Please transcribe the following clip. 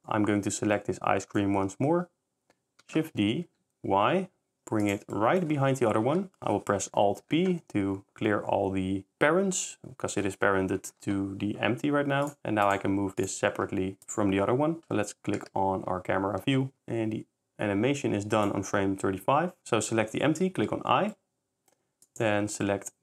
I'm going to select this ice cream once more. Shift D, Y, bring it right behind the other one. I will press Alt P to clear all the parents, because it is parented to the empty right now. And now I can move this separately from the other one. So let's click on our camera view, and the animation is done on frame 35. So select the empty, click on I, then select